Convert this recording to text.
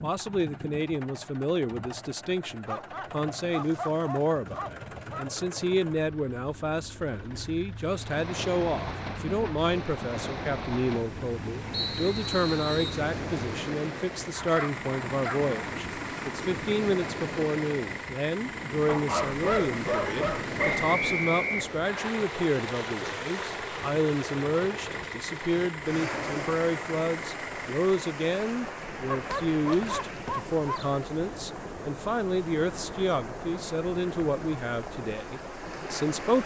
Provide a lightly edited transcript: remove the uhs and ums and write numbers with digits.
Possibly the Canadian was familiar with this distinction, but Conseil knew far more about it. And since he and Ned were now fast friends, he just had to show off. "If you don't mind, Professor," Captain Nemo told me, "we'll determine our exact position and fix the starting point of our voyage. It's 15 minutes before noon. Then, during the Silurian period, the tops of mountains gradually appeared above the waves, islands emerged, disappeared beneath temporary floods, rose again, were fused to form continents, and finally the Earth's geography settled into what we have today. Since both